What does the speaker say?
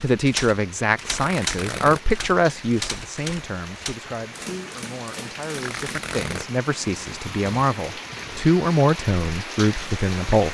To the teacher of exact sciences, our picturesque use of the same terms to describe two or more entirely different things never ceases to be a marvel. Two or more tones grouped within the pulse.